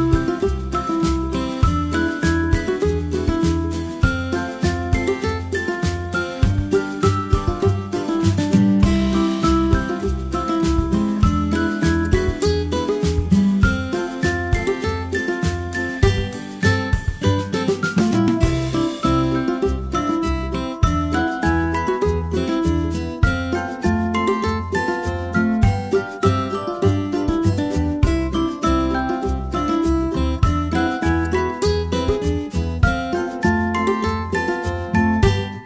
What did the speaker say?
(no speech)